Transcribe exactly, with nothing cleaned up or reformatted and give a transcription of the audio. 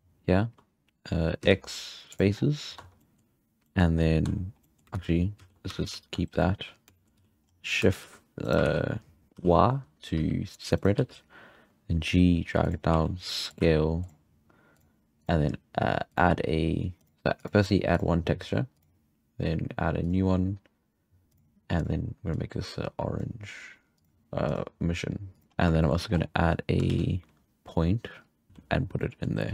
yeah, uh, X spaces, and then actually let's just keep that. Shift uh, Y to separate it, and G, drag it down, scale, and then uh, add a uh, firstly add one texture, then add a new one, and then we're gonna make this uh, orange uh, mission, and then I'm also gonna add a point and put it in there.